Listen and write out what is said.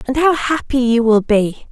and how happy you will be.